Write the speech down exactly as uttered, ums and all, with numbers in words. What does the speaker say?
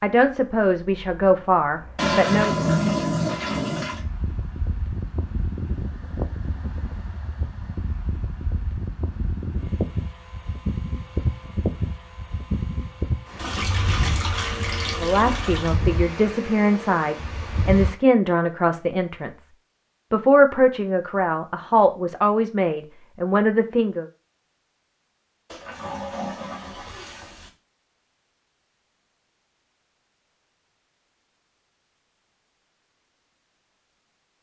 I don't suppose we shall go far, but no... The last seasonal figure disappear inside, and the skin drawn across the entrance. Before approaching a corral, a halt was always made, and one of the fingers